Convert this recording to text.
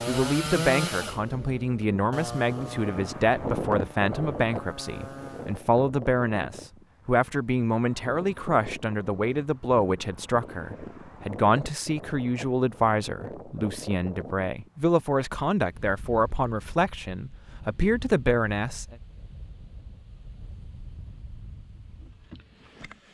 We will leave the banker contemplating the enormous magnitude of his debt before the phantom of bankruptcy, and follow the Baroness, who after being momentarily crushed under the weight of the blow which had struck her, had gone to seek her usual advisor, Lucien Debray. Villefort's conduct, therefore, upon reflection, appeared to the Baroness